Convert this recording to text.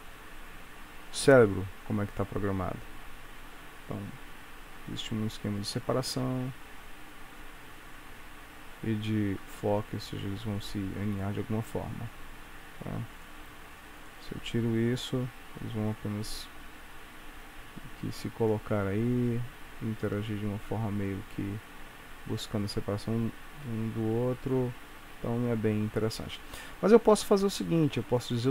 cérebro, como é que está programado. Então, existe um esquema de separação e de foco, ou seja, eles vão se alinhar de alguma forma. Tá? Se eu tiro isso, eles vão apenas aqui se colocar aí, interagir de uma forma meio que buscando a separação um do outro. Então não é bem interessante. Mas eu posso fazer o seguinte, eu posso dizer